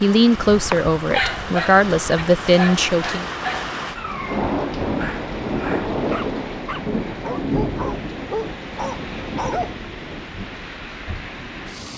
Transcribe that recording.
He leaned closer over it, regardless of the thin choking.